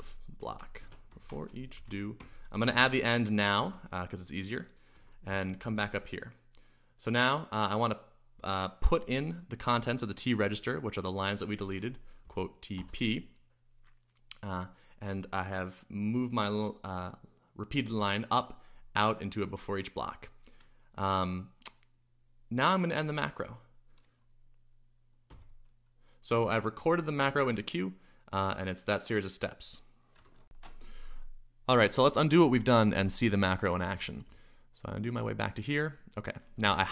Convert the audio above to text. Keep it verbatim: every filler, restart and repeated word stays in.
block. Before each do, I'm going to add the end now because uh, it's easier, and come back up here. So now uh, I want to uh, put in the contents of the T register, which are the lines that we deleted, quote T P, uh, and I have moved my uh, repeated line up, out into a before each block. Um, now I'm going to end the macro. So I've recorded the macro into Q, uh, and it's that series of steps. All right, so let's undo what we've done and see the macro in action. So I undo my way back to here. Okay, now I